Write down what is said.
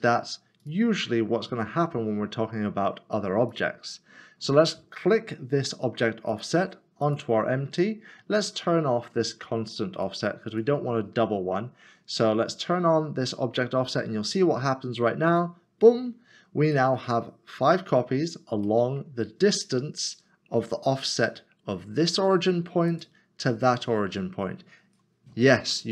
That's usually what's going to happen when we're talking about other objects. So let's click this object offset onto our empty. Let's turn off this constant offset because we don't want a double one. So let's turn on this object offset and you'll see what happens right now. Boom! We now have 5 copies along the distance of the offset of this origin point to that origin point. Yes,